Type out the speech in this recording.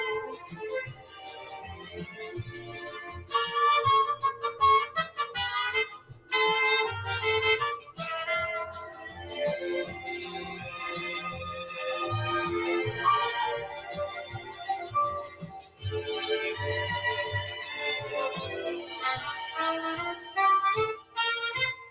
(no speech)